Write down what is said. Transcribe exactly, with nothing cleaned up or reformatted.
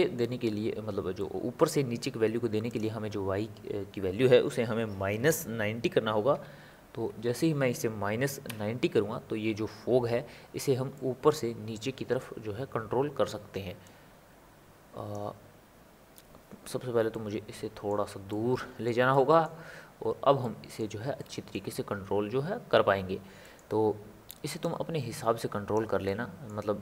देने के लिए, मतलब जो ऊपर से नीचे की वैल्यू को देने के लिए हमें जो y की वैल्यू है उसे हमें माइनस नाइन्टी करना होगा। तो जैसे ही मैं इसे माइनस नाइन्टी करूँगा तो ये जो फोग है इसे हम ऊपर से नीचे की तरफ जो है कंट्रोल कर सकते हैं। आ, सबसे पहले तो मुझे इसे थोड़ा सा दूर ले जाना होगा और अब हम इसे जो है अच्छी तरीके से कंट्रोल जो है कर पाएंगे। तो इसे तुम अपने हिसाब से कंट्रोल कर लेना, मतलब